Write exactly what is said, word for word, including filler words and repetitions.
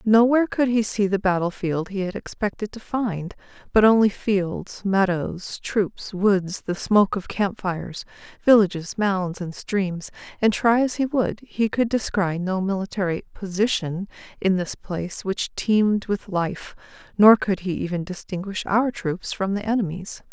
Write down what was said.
Nowhere could he see the battlefield he had expected to find, but only fields, meadows, troops, woods, the smoke of campfires, villages, mounds, and streams, and try as he would, he could descry no military position in this place which teemed with life, nor could he even distinguish our troops from the enemy's.